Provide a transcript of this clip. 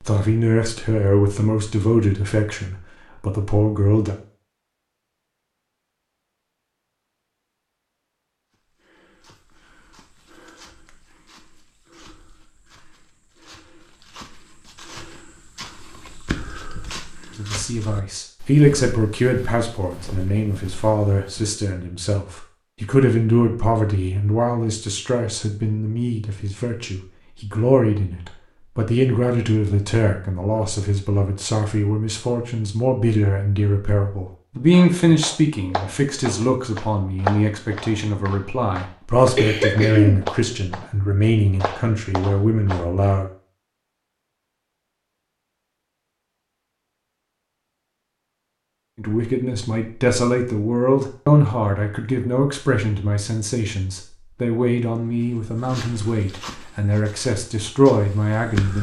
thought he nursed her with the most devoted affection, but the poor girl died. The Sea of Ice. Felix had procured passports in the name of his father, sister, and himself. He could have endured poverty, and while this distress had been the meed of his virtue, he gloried in it. But the ingratitude of the Turk and the loss of his beloved Safi were misfortunes more bitter and irreparable. The being finished speaking and fixed his looks upon me in the expectation of a reply. The prospect of marrying a Christian and remaining in a country where women were allowed wickedness might desolate the world. In my own heart I could give no expression to my sensations. They weighed on me with a mountain's weight, and their excess destroyed my agony.